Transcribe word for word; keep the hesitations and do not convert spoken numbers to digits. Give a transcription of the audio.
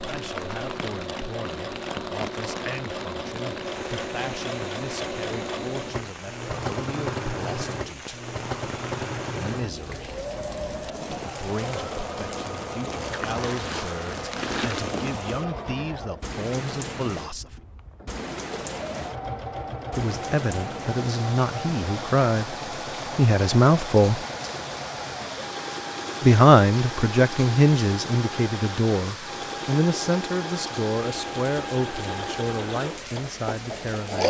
I shall have for employment, office, and function to fashion the miscarried fortunes of that colonial prostitute, Misery, to bring to perfection future gallows birds, and to give young thieves the forms of philosophy." It was evident that it was not he who cried. He had his mouth full. Behind, projecting hinges indicated a door, and in the center of this door a square opening showed a light inside the caravan.